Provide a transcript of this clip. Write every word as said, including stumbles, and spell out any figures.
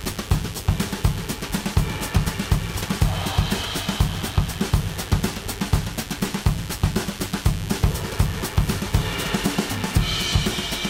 (no speech)